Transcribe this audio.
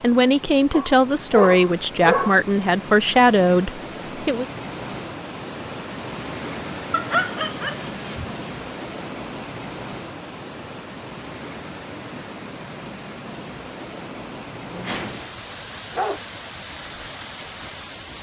And when he came to tell the story which Jack Martin had foreshadowed, it was